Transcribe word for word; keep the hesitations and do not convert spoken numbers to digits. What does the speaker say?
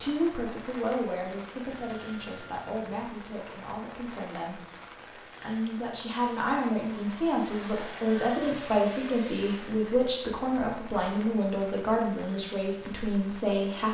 too perfectly well aware of the sympathetic interest that old Matthew took in all that concerned them, and that she had an eye on their evening seances, was evidenced by the frequency with which the corner of a blind in the window of the garden room was raised between, say, half